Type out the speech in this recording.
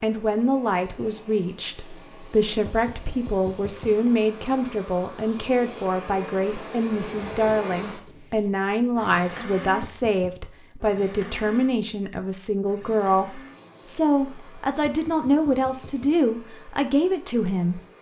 And when the light was reached, the shipwrecked people were soon made comfortable and cared for by Grace and Mrs. Darling, and 9 lives were thus saved by the determination of a single girl. So, as I did not know what else to do, I gave it to him.